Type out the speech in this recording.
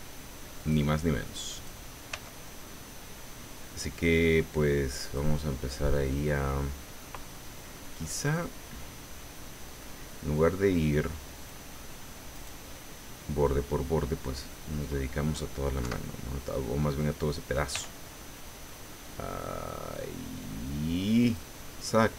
ni más ni menos. Así que pues vamos a empezar ahí a, quizá en lugar de ir borde por borde, pues nos dedicamos a toda la mano, ¿no? O más bien a todo ese pedazo. Ahí, exacto.